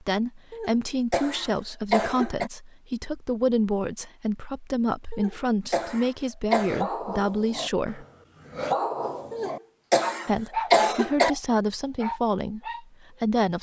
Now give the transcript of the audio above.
Then, emptying 2 shelves of their contents, he took the wooden boards and propped them up in front to make his barrier doubly sure. And he heard the sound of something falling, and then of